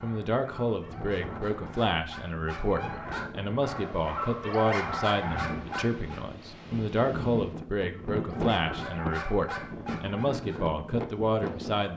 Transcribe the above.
From the dark hull of the brig broke a flash and a report, and a musket ball cut the water beside them with a chirping noise. From the dark hull of the brig broke a flash and a report, and a musket ball cut the water beside them